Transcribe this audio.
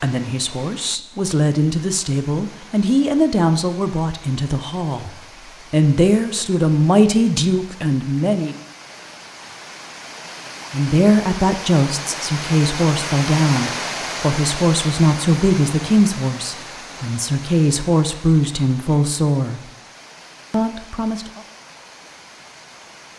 And then his horse was led into the stable, and he and the damsel were brought into the hall. And there stood a mighty duke and many. And there at that jousts Sir Kay's horse fell down, for his horse was not so big as the king's horse, and Sir Kay's horse bruised him full sore. God promised